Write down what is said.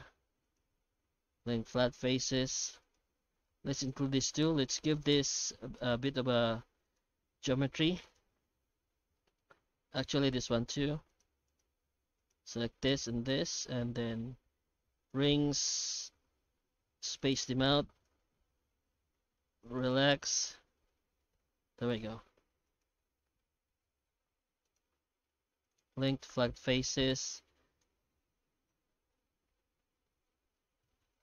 laying flat faces. Let's include this too. Let's give this a bit of a geometry. Actually this one too. Select this, and then rings, space them out, relax. There we go. Linked flat faces.